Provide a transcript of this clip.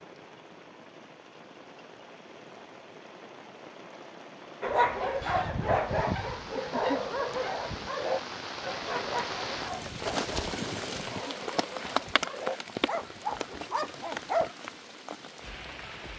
(no speech)